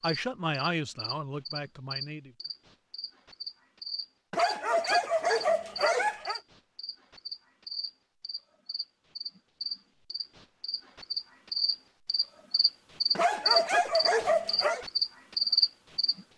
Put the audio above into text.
I shut my eyes now and look back to my native.